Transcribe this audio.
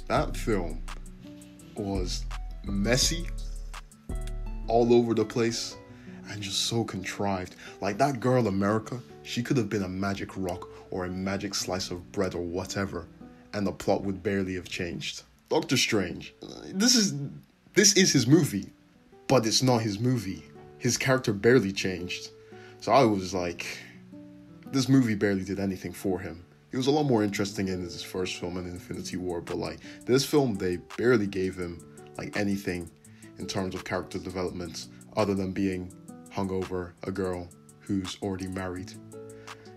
that film was messy, all over the place, and just so contrived. Like, that girl America, she could have been a magic rock or a magic slice of bread or whatever, and the plot would barely have changed. Doctor Strange, this is his movie, but it's not his movie. His character barely changed. So I was like, this movie barely did anything for him. He was a lot more interesting in his first film in Infinity War, but like, this film, they barely gave him like anything in terms of character development other than being hungover, a girl who's already married.